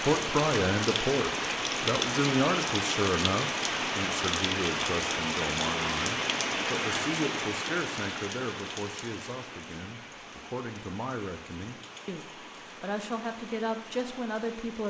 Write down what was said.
Port Praya and the port. That was in the article, sure enough, answered he who had questioned Guiomar Line. But the Sea-Witch will scarce anchor there before she is off again, according to my reckoning. But I shall have to get up just when other people